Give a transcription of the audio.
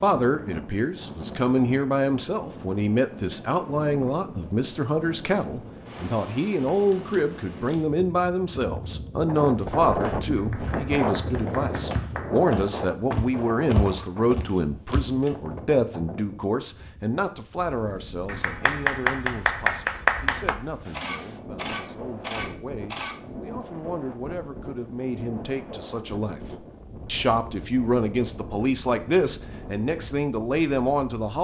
Father, it appears, was coming here by himself when he met this outlying lot of Mr. Hunter's cattle and thought he and old Crib could bring them in by themselves. Unknown to Father, too, he gave us good advice. Warned us that what we were in was the road to imprisonment or death in due course, and not to flatter ourselves that any other ending was possible. He said nothing about his own former ways. We often wondered whatever could have made him take to such a life. Shopped if you run against the police like this, and next thing to lay them on to the